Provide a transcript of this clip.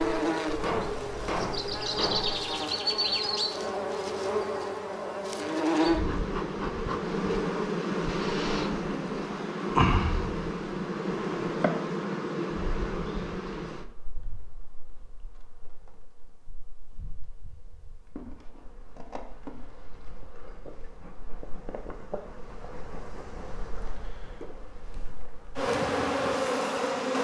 (no speech)